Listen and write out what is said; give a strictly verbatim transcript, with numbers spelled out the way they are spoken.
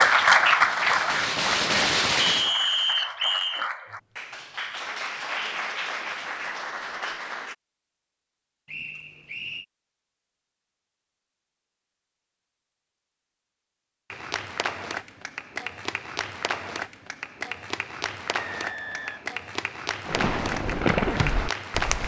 (no speech)